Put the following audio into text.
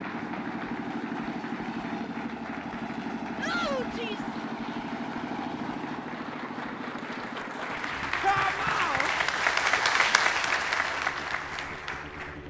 Oh, Jesus. Come on.